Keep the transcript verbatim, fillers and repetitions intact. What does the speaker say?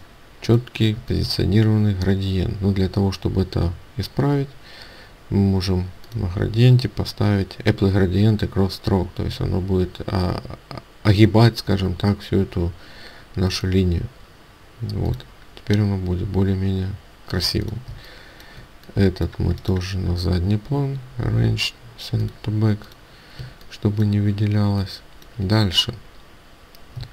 четкий позиционированный градиент. Но для того, чтобы это исправить, мы можем на градиенте поставить apply gradient across stroke, то есть оно будет а, огибать, скажем так, всю эту нашу линию. Вот. Теперь оно будет более-менее красивым. Этот мы тоже на задний план, arrange center to back, чтобы не выделялось. Дальше